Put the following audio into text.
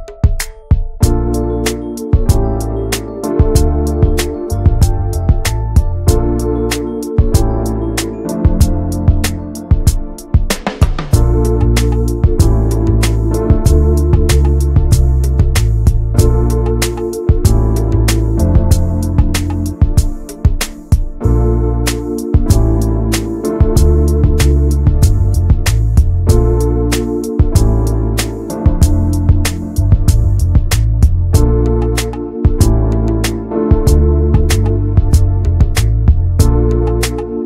(no speech)